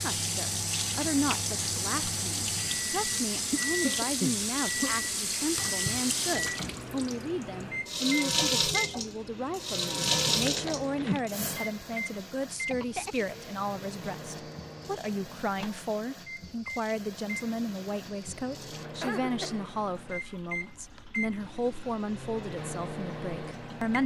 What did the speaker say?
sir. Utter not such blasphemy. Trust me, I'm advising you now to act as a sensible man should. Only read them, and you will see the pleasure you will derive from them. Nature or inheritance had implanted a good, sturdy spirit in Oliver's breast. "What are you crying for?" inquired the gentleman in the white waistcoat. She vanished in the hollow for a few moments, and then her whole form unfolded itself in the break.